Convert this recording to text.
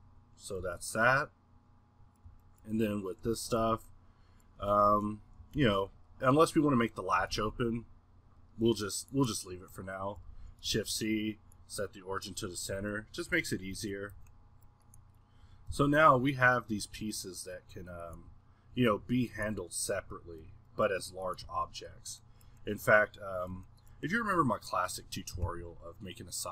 So that's that. And then with this stuff, you know, unless we want to make the latch open, we'll just leave it for now. Shift-C, set the origin to the center. Just makes it easier. So now we have these pieces that can, you know, be handled separately, but as large objects. In fact, if you remember my classic tutorial of making a side